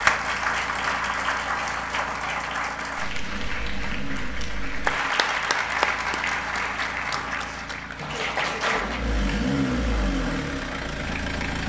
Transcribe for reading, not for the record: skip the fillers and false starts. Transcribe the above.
(no speech)